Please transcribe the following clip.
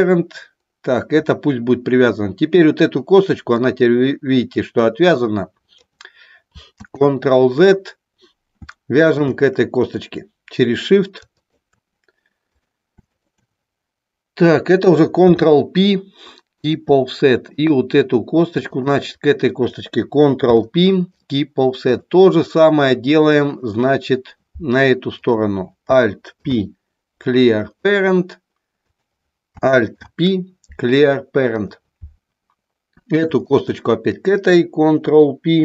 Так, это пусть будет привязано. Теперь вот эту косточку, она теперь, видите, что отвязана. Ctrl-Z. Вяжем к этой косточке. Через Shift. Так, это уже Ctrl-P Keep Offset. И вот эту косточку, значит, к этой косточке Ctrl-P Keep Offset. То же самое делаем, значит, на эту сторону. Alt-P Clear Parent. Alt-P Clear Parent. Эту косточку опять к этой Ctrl-P.